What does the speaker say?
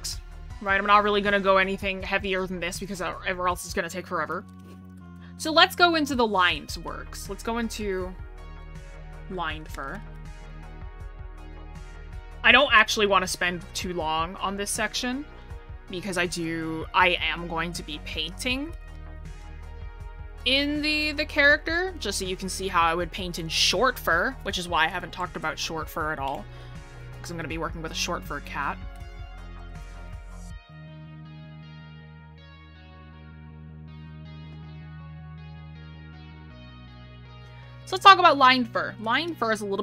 Right, I'm not really gonna go anything heavier than this because everywhere else is gonna take forever. So let's go into the lined works. Let's go into lined fur. I don't actually want to spend too long on this section because I am going to be painting in the character, just so you can see how I would paint in short fur, which is why I haven't talked about short fur at all, because I'm going to be working with a short fur cat. So let's talk about lined fur. Lined fur is a little